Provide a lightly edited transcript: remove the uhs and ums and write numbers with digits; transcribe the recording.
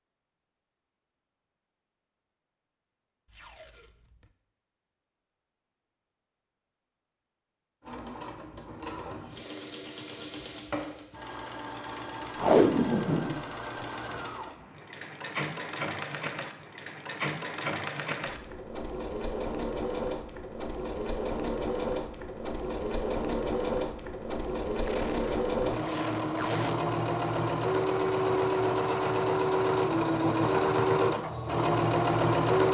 (no speech)